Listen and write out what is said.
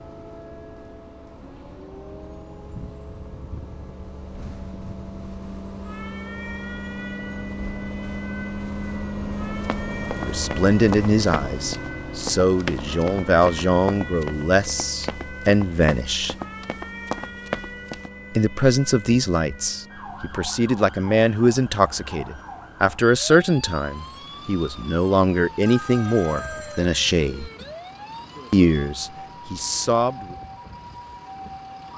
Resplendent in his eyes, so did Jean Valjean grow less and vanish. In the presence of these lights, he proceeded like a man who is intoxicated. After a certain time, he was no longer anything more than a shade. For years, he sobbed